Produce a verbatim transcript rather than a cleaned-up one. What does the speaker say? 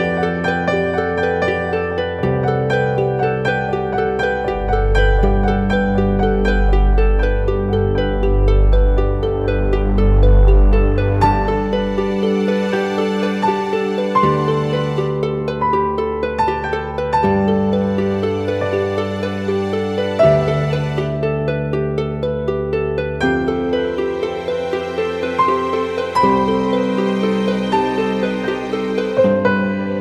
(no speech)